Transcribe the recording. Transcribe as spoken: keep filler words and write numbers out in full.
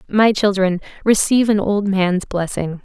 My children, receive an old man's blessing.